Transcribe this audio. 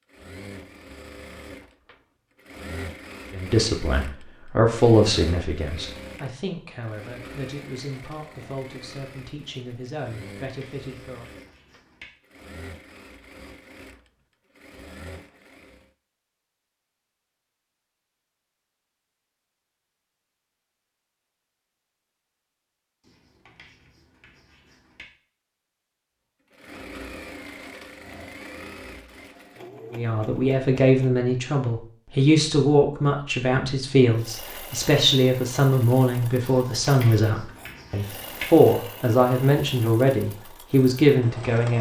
and discipline are full of significance. I think, however, that it was in part the fault of certain teaching of his own, better fitted for... that we ever gave them any trouble. He used to walk much about his fields, especially of a summer morning before the sun was up. For, as I have mentioned already, he was given to going out